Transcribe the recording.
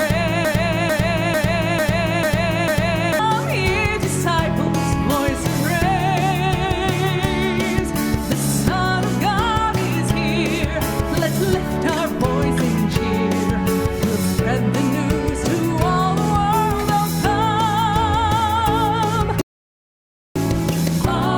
(no speech)